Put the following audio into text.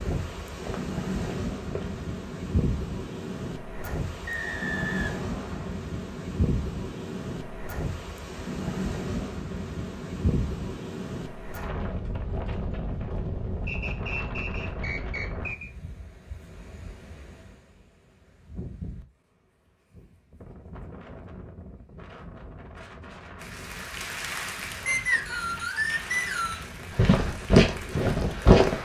(no speech)